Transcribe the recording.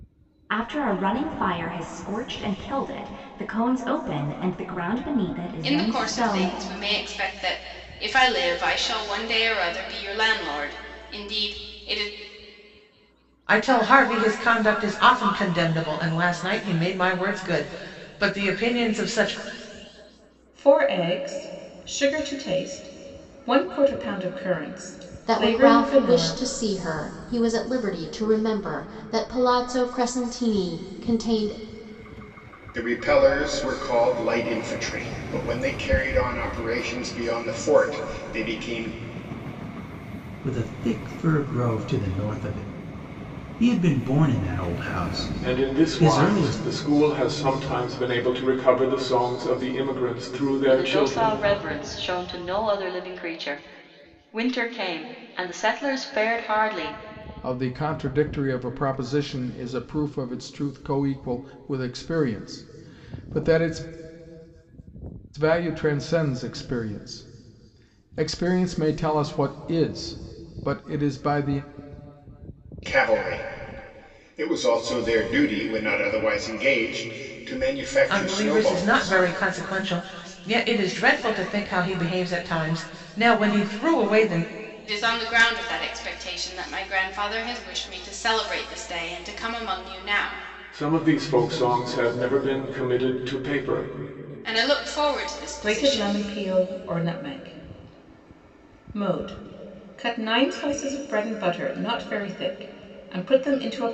After a running fire has scorched and killed it, the cones open and the ground beneath it is then sown. In the course of things we may expect that, if I live, I shall one day or other be your landlord. Indeed, it is... I tell Harvey his conduct is often condemnable, and last night he made my words good. But the opinions of such... 4 eggs, sugar to taste, 1/4 pound of currants. That when Ralph wished to see her, he was at liberty to remember that Palazzo Crescentini contained... The repellers were called light infantry, but when they carried on operations beyond the fort, they became... With a thick fir grove to the north of it. He had been born in that old house. And in this wise, the school has sometimes been able to recover the songs of the immigrants through their children. The docile reverence shown to no other living creature. Winter came, and the settlers fared hardly. Of the contradictory of a proposition is a proof of its truth co-equal with experience, but that its value transcends experience. Experience may tell us what is, but it is by the cavalry. It was also their duty, when not otherwise engaged, to manufacture Unbelievers snowballs. Is not very consequential, yet it is dreadful to think how he behaves at times. Now, when he threw away the... It is on the ground of that expectation that my grandfather has wished me to celebrate this day and to come among you now. Some of these folk songs have never been committed to paper. And I look forward to this position. Grated lemon peel or nutmeg. Mode. Cut 9 slices of bread and butter, not very thick, and put them into a